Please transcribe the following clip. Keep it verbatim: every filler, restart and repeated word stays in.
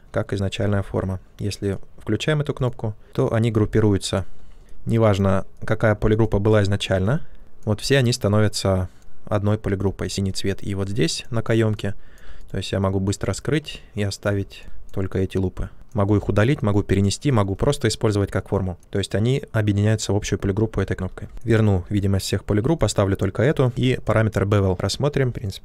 как изначальная форма. Если включаем эту кнопку, то они группируются. Неважно, какая полигруппа была изначально, вот все они становятся одной полигруппой, синий цвет. И вот здесь на каемке, то есть я могу быстро скрыть и оставить только эти лупы. Могу их удалить, могу перенести, могу просто использовать как форму. То есть они объединяются в общую полигруппу этой кнопкой. Верну видимость всех полигрупп, оставлю только эту. И параметр bevel рассмотрим. В принципе,